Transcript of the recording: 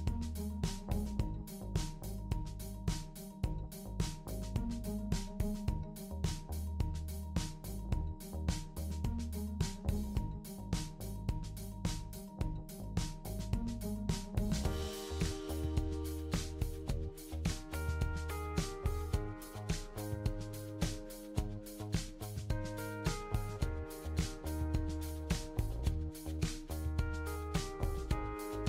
(no speech)